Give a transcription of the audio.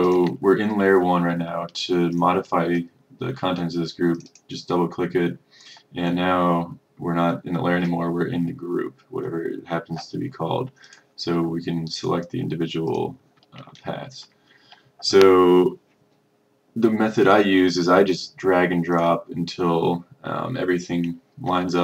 So we're in layer 1 right now. To modify the contents of this group, just double click it, and now we're not in the layer anymore, we're in the group, whatever it happens to be called. So we can select the individual paths. So the method I use is I just drag and drop until everything lines up.